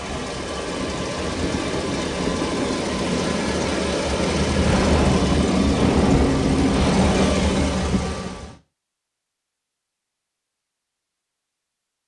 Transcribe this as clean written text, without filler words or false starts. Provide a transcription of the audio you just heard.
(no speech)